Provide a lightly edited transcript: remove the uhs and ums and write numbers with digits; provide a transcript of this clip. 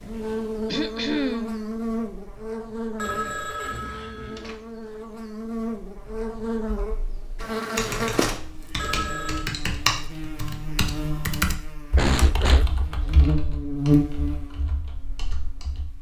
(no speech)